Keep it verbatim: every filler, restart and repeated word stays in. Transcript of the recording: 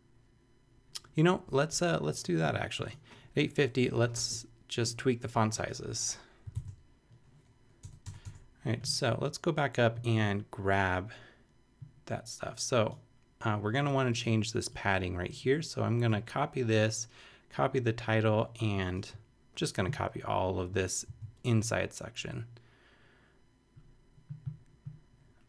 You know, let's uh, let's do that actually. eight fifty, let's just tweak the font sizes. All right, so let's go back up and grab that stuff. So uh, we're gonna wanna change this padding right here. So I'm gonna copy this, copy the title, and just gonna copy all of this inside section.